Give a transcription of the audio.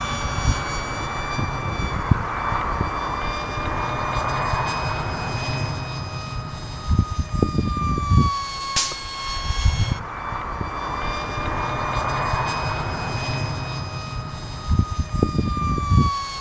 (no speech)